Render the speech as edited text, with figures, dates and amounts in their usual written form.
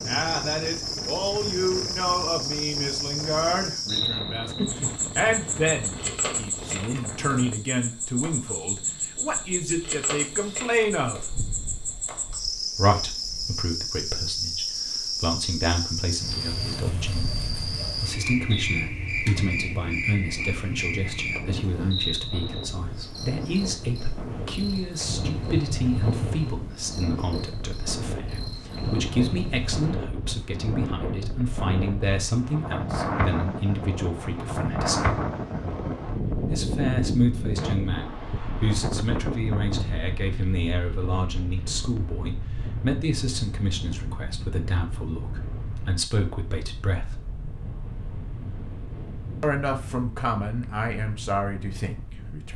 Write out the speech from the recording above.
That is all you know of me, Miss Lingard, returned Baskin. And then, he resumed, turning again to Wingfold, what is it that they complain of? Right, approved the great personage, glancing down complacently over his dog chin. Assistant Commissioner intimated by an earnest deferential gesture that he was anxious to be concise. There is a peculiar stupidity and feebleness in the conduct of this affair, which gives me excellent hopes of getting behind it and finding there something else than an individual freak of fanaticism. This fair, smooth-faced young man, whose symmetrically arranged hair gave him the air of a large and neat schoolboy, met the Assistant Commissioner's request with a doubtful look, and spoke with bated breath. Far enough from common, I am sorry to think, returned